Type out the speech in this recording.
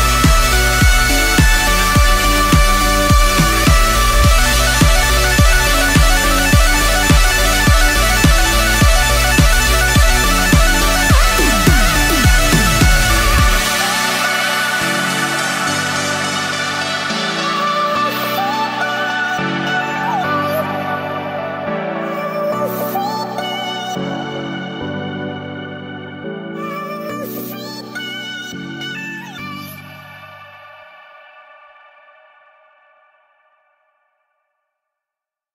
(no speech)